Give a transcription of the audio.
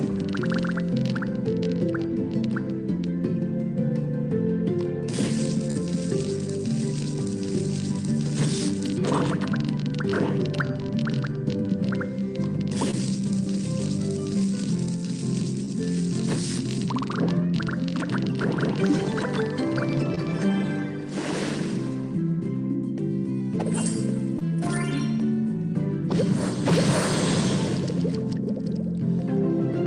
(no speech)